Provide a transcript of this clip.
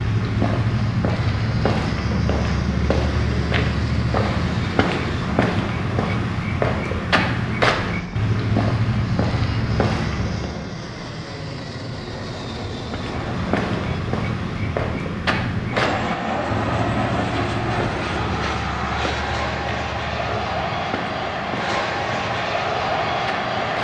(no speech)